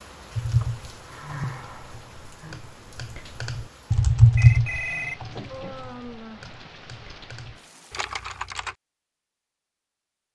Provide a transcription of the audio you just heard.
(no speech)